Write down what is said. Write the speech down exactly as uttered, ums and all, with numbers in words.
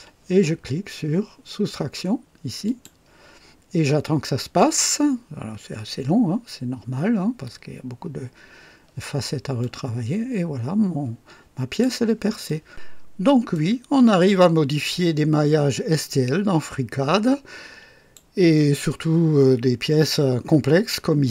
Et je clique sur soustraction, ici. Et j'attends que ça se passe. C'est assez long, hein, c'est normal, hein, parce qu'il y a beaucoup de, de facettes à retravailler. Et voilà, mon, ma pièce, elle est percée. Donc oui, on arrive à modifier des maillages S T L dans FreeCAD. Et surtout euh, des pièces euh, complexes comme ici.